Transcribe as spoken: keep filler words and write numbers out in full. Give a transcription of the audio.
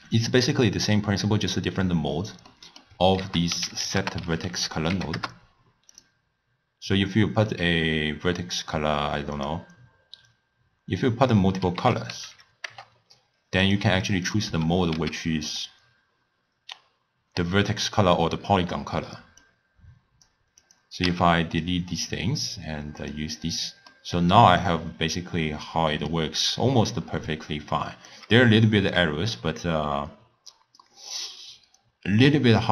It's basically the same principle, just a different mode of this set vertex color node. So if you put a vertex color, I don't know, if you put multiple colors, then you can actually choose the mode which is the vertex color or the polygon color. So if I delete these things and uh, use this, so now I have basically how it works almost perfectly fine. There are a little bit of errors, but uh, a little bit